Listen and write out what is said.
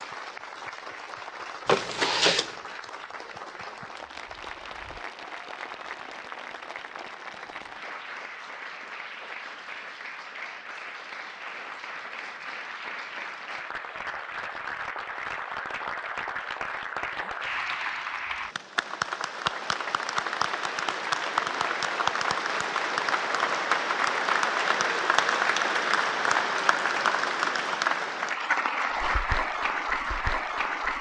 (no speech)